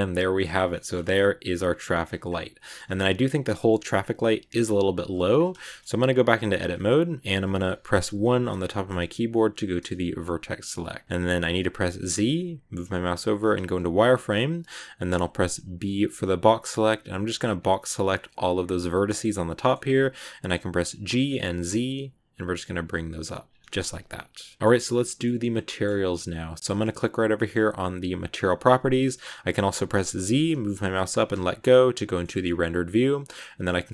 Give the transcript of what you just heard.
And there we have it. So there is our traffic light. And then I do think the whole traffic light is a little bit low. So I'm going to go back into edit mode and I'm going to press 1 on the top of my keyboard to go to the vertex select. And then I need to press Z, move my mouse over and go into wireframe. And then I'll press B for the box select. And I'm just going to box select all of those vertices on the top here. And I can press G and Z and we're just going to bring those up. Just like that. All right, so let's do the materials now. So I'm going to click right over here on the material properties. I can also press Z, move my mouse up and let go to go into the rendered view. And then I can